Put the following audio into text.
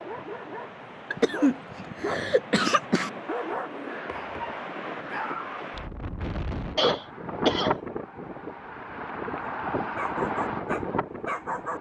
(no speech)